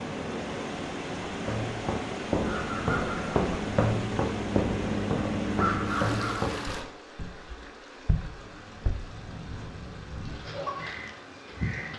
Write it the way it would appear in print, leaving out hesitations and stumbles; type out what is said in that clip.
(no speech)